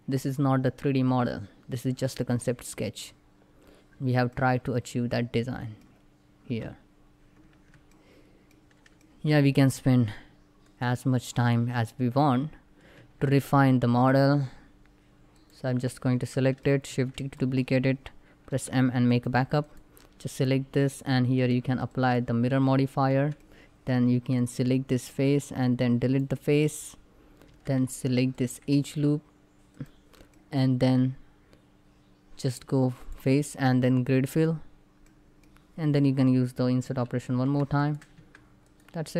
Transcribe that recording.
This is not the 3D model. This is just a concept sketch. We have tried to achieve that design here. Yeah, we can spend as much time as we want to refine the model. So I'm just going to select it, Shift D to duplicate it, press M and make a backup. Just select this, and here you can apply the mirror modifier. Then you can select this face and then delete the face. Then select this edge loop and then just go face and then grid fill, and then you can use the insert operation one more time. That's it.